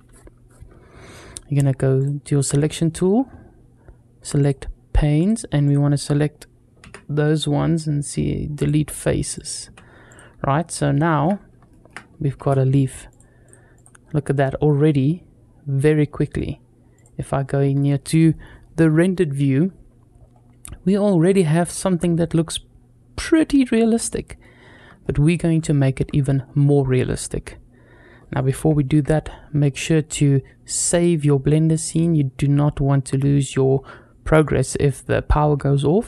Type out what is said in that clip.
You're going to go to your selection tool, select panes, and we want to select those ones and see delete faces. Right, so now we've got a leaf. Look at that already, very quickly. If I go in here to the rendered view, we already have something that looks pretty realistic, but we're going to make it even more realistic. Now before we do that, make sure to save your Blender scene. You do not want to lose your progress if the power goes off.